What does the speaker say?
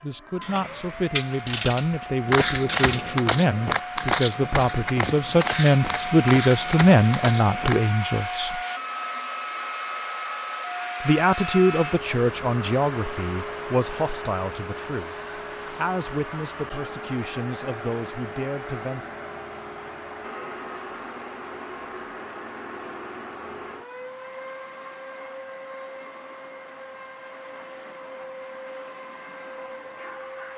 This could not so fittingly be done if they were to assume true men, because the properties of such men would lead us to men and not to angels. The attitude of the Church on geography was hostile to the truth, as witnessed the persecutions of those who dared to venture.